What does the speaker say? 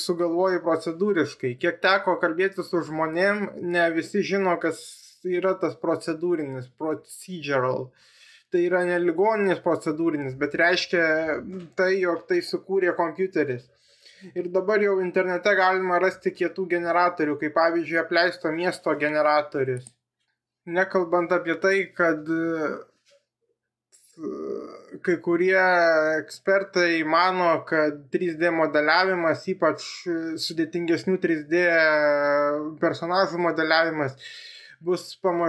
sugalvoji procedūriškai. Kiek teko kalbėti su žmonėm, ne visi žino, kas yra tas procedūrinis, procedural. Tai yra ne ligoninis procedūrinis, bet reiškia tai, jog tai sukūrė kompiuteris. Ir dabar jau internete galima rasti kietų generatorių, kaip pavyzdžiui apleisto miesto generatorius. Nekalbant apie tai, kad kai kurie ekspertai mano, kad 3D modeliavimas, ypač sudėtingesnių 3D personažų modeliavimas, bus pamažu